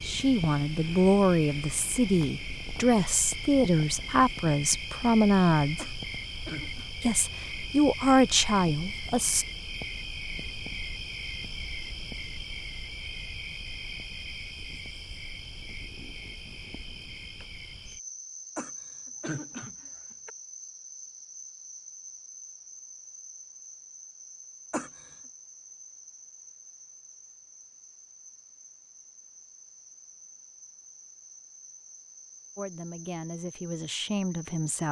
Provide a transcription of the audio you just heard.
She wanted the glory of the city, dress, theaters, operas, promenades. Yes, you are a child, them again as if he was ashamed of himself.